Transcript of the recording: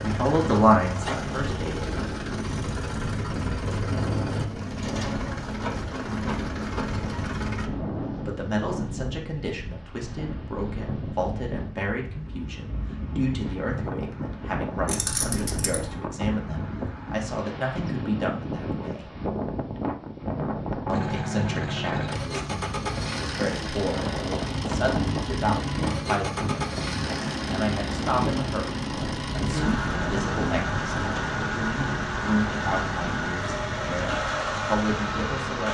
And follow the lines on first page. But the metal's in such a condition of twisted, broken, faulted, and buried confusion due to the earthquake that, having rushed hundreds of yards to examine them, I saw that nothing could be done in that way. On the eccentric shadows, spread forward, suddenly developed by the wind, and I had to stop in a hurry and see the invisible mechanism out of my ears, where, colored in little